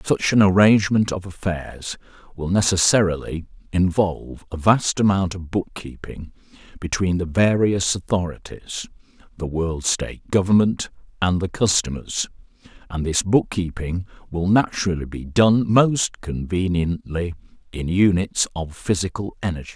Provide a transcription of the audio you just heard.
Such an arrangement of affairs will necessarily involve a vast amount of bookkeeping between the various authorities, the World State Government and the customers, and this bookkeeping will naturally be done most conveniently in units of physical energy.